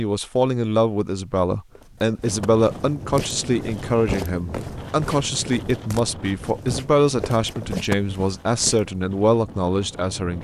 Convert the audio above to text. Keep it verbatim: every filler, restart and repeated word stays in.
He was falling in love with Isabella, and Isabella unconsciously encouraging him. Unconsciously it must be, for Isabella's attachment to James was as certain and well acknowledged as her engagement.